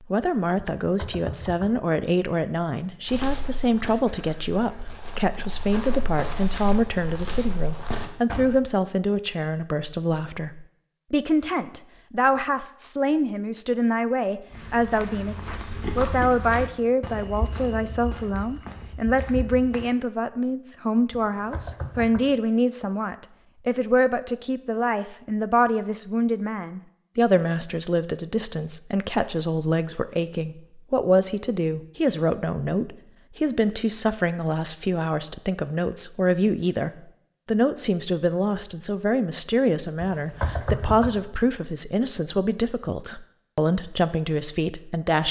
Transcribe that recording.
Whether Martha goes to you at 7, or at 8, or at 9, she has the same trouble to get you up." Ketch was fain to depart, and Tom returned to the sitting room, and threw himself into a chair in a burst of laughter. "Be content. Thou hast slain him who stood in thy way, as thou deemedst. Wilt thou abide here by Walter thyself alone, and let me bring the imp of Upmeads home to our house? For indeed we need somewhat, if it were but to keep the life in the body of this wounded man." The other masters lived at a distance, and Ketch's old legs were aching. What was he to do? He has wrote no note. He has been too suffering the last few hours to think of notes, or of you either. The note seems to have been lost in so very mysterious a manner, that positive proof of his innocence will be difficult. Roland, jumping to his feet, and dashing